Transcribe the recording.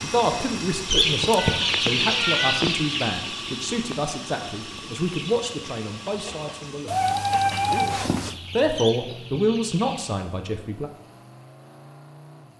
Guard couldn't risk putting us off, so he had to let us into his van, which suited us exactly, as we could watch the train on both sides from the left. Therefore, The Will was not signed by Geoffrey Black.